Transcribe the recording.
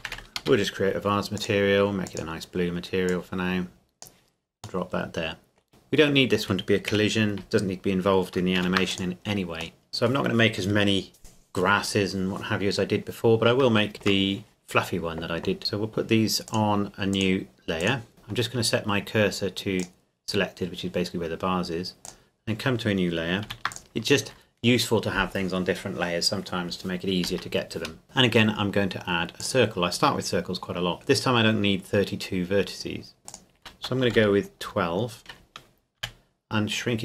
We'll just create a vase material, make it a nice blue material for now. Drop that there. We don't need this one to be a collision, doesn't need to be involved in the animation in any way. So I'm not going to make as many grasses and what have you as I did before, but I will make the fluffy one that I did. So we'll put these on a new layer. I'm just going to set my cursor to selected, which is basically where the vase is, and come to a new layer. It's just useful to have things on different layers sometimes to make it easier to get to them. And again, I'm going to add a circle. I start with circles quite a lot. This time I don't need 32 vertices. So I'm going to go with 12 and shrink it